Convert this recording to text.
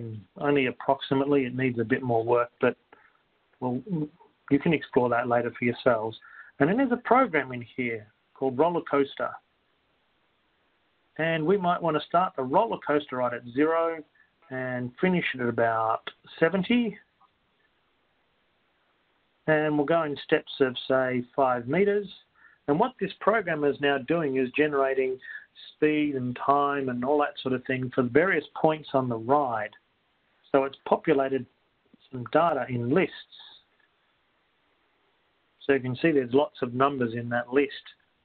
only approximately. It needs a bit more work, but you can explore that later for yourselves. And then there's a program in here called Roller Coaster. And we might want to start the roller coaster right at 0 and finish it at about 70. And we'll go in steps of, say, 5 meters. And what this program is now doing is generating speed and time and all that sort of thing for various points on the ride. So it's populated some data in lists. So you can see there's lots of numbers in that list.